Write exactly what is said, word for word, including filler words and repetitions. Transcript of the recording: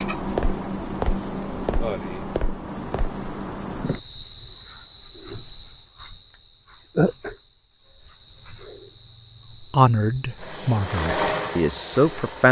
Honored Margaret. He is so profound.